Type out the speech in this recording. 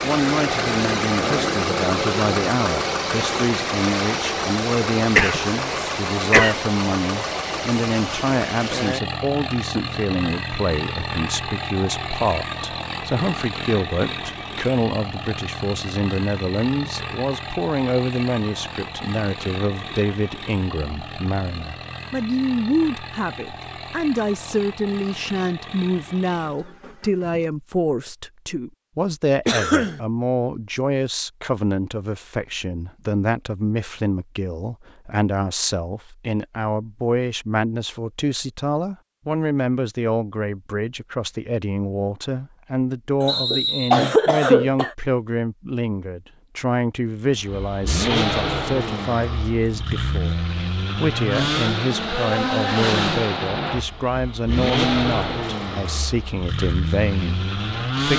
One might have been making pistols about her by the hour. Histories claim rich, unworthy ambition, the desire for money, and an entire absence of all decent feeling would play a conspicuous part. Sir Humphrey Gilbert, colonel of the British forces in the Netherlands, was poring over the manuscript narrative of David Ingram, Mariner. But you would have it, and I certainly shan't move now till I am forced to. Was there ever a more joyous covenant of affection than that of Mifflin McGill and ourself in our boyish madness for Tusitala? One remembers the old grey bridge across the eddying water, and the door of the inn where the young pilgrim lingered, trying to visualize scenes of 35 years before. Whittier, in his poem of Nuremberg, describes a Norman knight as seeking it in vain.